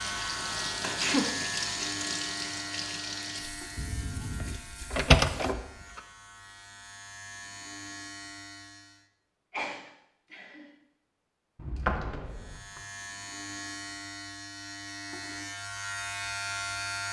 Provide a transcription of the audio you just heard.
(no speech)